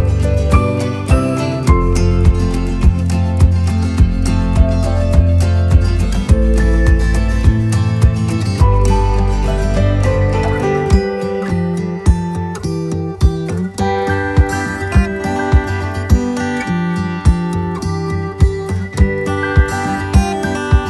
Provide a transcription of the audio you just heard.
(no speech)